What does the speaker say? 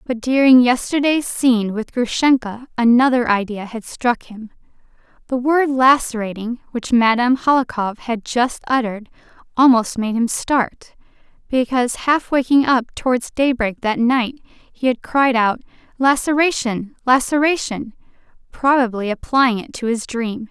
But during yesterday's scene with Grushenka, another idea had struck him. The word lacerating, which Madame Holikov had just uttered, almost made him start, because half waking up towards daybreak that night, he had cried out, "Laceration! Laceration!" probably applying it to his dream.